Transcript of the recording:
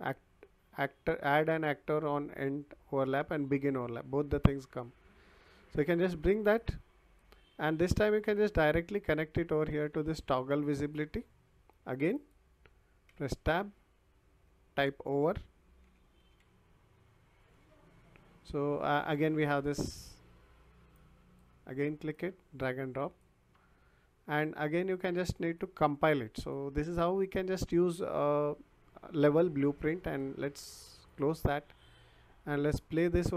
add an actor on end overlap and begin overlap. Both the things come. So you can just bring that, and this time you can just directly connect it over here to this toggle visibility. Again, press tab, type over. So again we have this, again click it, drag and drop, and again you can just need to compile it. So this is how we can just use level blueprint, and let's close that and let's play this